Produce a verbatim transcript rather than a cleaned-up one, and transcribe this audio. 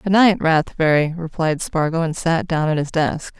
"Good night, Rathbury," replied Spargo and sat down at his desk.